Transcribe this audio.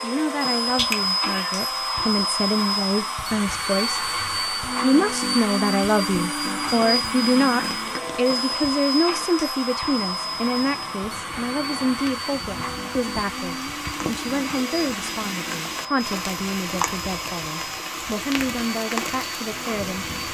You know that I love you, Margaret, Clement said in his old, earnest voice. You must know that I love you, or if you do not, it is because there is no sympathy between us, and in that case, my love is indeed hopeless. It was baffled, and she went home very despondently, haunted by the image of her dead father. Well, Henry Dunbar went back to the Clarendon,